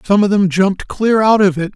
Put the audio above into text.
Some of them jumped clear out of it